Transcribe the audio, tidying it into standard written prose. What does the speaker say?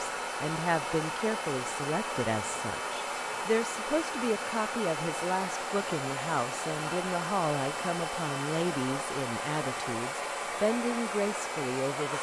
and have been carefully selected as such. There's supposed to be a copy of his last book in the house, and in the hall I come upon ladies in attitudes, bending gracefully over the